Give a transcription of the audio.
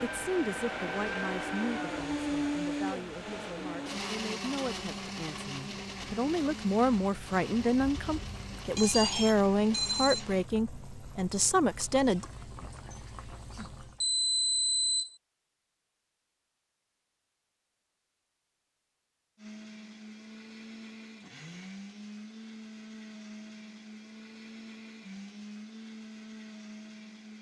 It seemed as if the white mice knew the blacksmith and the value of his remarks, and they made no attempt to answer me, but only looked more and more frightened and uncomfortable. It was a harrowing, heartbreaking, and to some extent a...